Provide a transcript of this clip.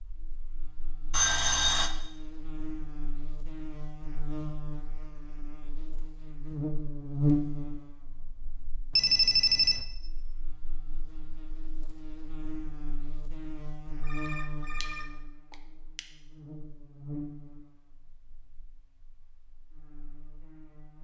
(no speech)